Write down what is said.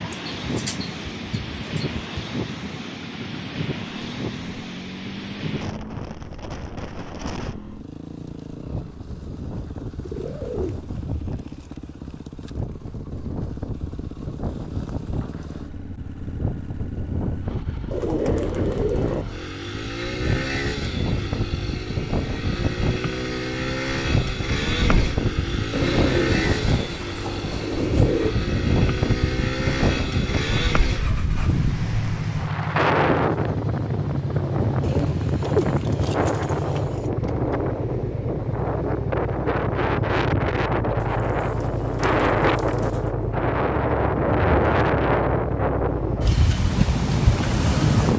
(no speech)